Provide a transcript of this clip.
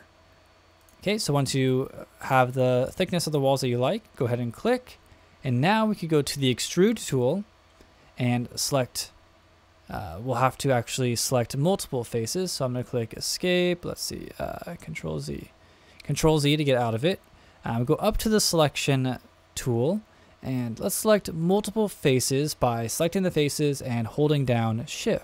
Okay, so once you have the thickness of the walls that you like, go ahead and click. And now we could go to the extrude tool and select, we'll have to actually select multiple faces. So I'm going to click escape. Let's see, Control Z to get out of it. Go up to the selection tool and let's select multiple faces by selecting the faces and holding down Shift.